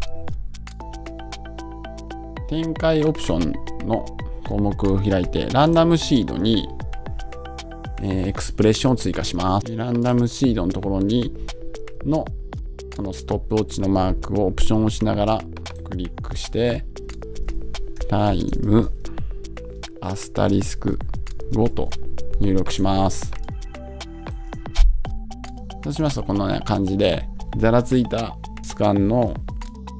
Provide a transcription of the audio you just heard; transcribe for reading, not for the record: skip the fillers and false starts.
展開オプションの項目を開いて、ランダムシードに、エクスプレッションを追加します。ランダムシードのところにこのストップウォッチのマークをオプションを押しながらクリックして、タイム*5と入力します。そうしますと、このような感じでざらついたスカンの